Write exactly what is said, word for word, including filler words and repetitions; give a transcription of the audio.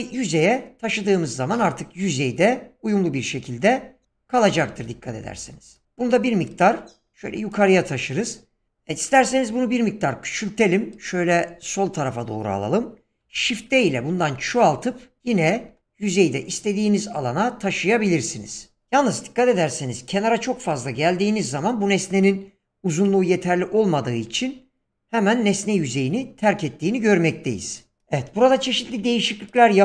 yüzeye taşıdığımız zaman artık yüzeyde uyumlu bir şekilde kalacaktır dikkat ederseniz. Bunu da bir miktar şöyle yukarıya taşırız. E isterseniz bunu bir miktar küçültelim. Şöyle sol tarafa doğru alalım. Shift D ile bundan çoğaltıp yine yüzeyde istediğiniz alana taşıyabilirsiniz. Yalnız dikkat ederseniz kenara çok fazla geldiğiniz zaman bu nesnenin uzunluğu yeterli olmadığı için hemen nesne yüzeyini terk ettiğini görmekteyiz. Evet, burada çeşitli değişiklikler